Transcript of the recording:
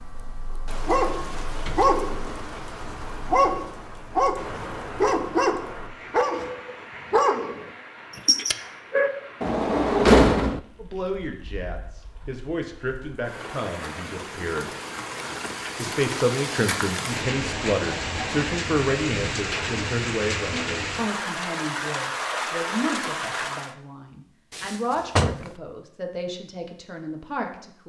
Blow your jets. His voice drifted back to calm as he disappeared. His face suddenly crimsoned and Penny spluttered, searching for a ready answer, then turned away abruptly. Our companion voice was not affected by the wine, and Rochford proposed that they should take a turn in the park to cool